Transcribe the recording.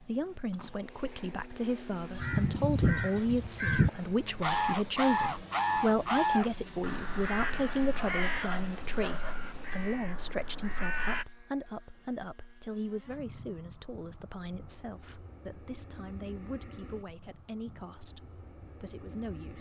The young prince went quickly back to his father and told him all he had seen and which wife he had chosen. "Well, I can get it for you without taking the trouble of climbing the tree," and Long stretched himself up and up and up till he was very soon as tall as the pine itself. But this time they would keep awake at any cost. But it was no use.